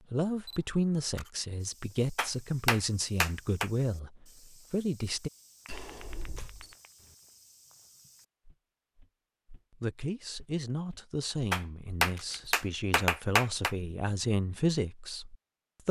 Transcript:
Love between the sexes begets a complacency and goodwill, very distinct. The case is not the same in this species of philosophy as in physics.